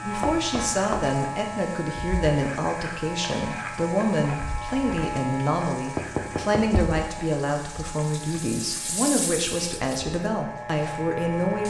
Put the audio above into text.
Before she saw them, Edna could hear them in altercation, the woman, plainly an anomaly, claiming the right to be allowed to perform her duties, one of which was to answer the bell. For in knowing